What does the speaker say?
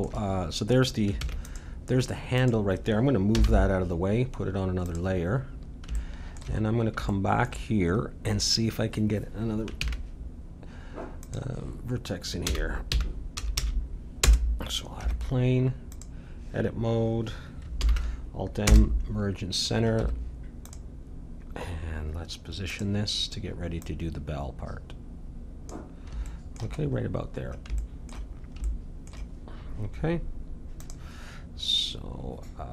So there's the handle right there. I'm going to move that out of the way, put it on another layer, and I'm going to come back here and see if I can get another vertex in here. So I'll add plane, edit mode, Alt-M, merge in center, and let's position this to get ready to do the bell part. Okay, right about there. Okay, so